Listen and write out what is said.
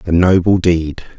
A noble deed.